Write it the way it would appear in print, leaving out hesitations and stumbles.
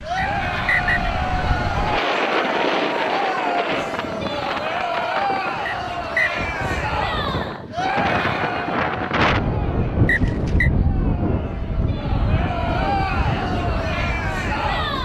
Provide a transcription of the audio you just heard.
(no speech)